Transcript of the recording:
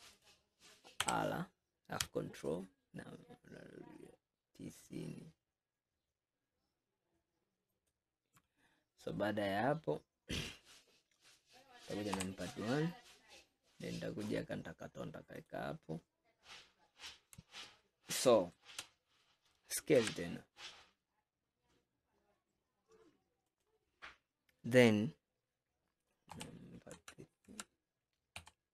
R F control na 90. So baada ya hapo takuja na part 1, then takuja nitakaeka hapo. So scale tena, then